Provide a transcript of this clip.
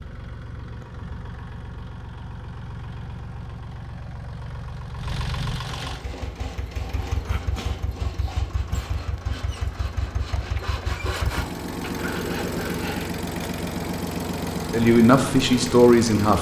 Tell you enough fishy stories in half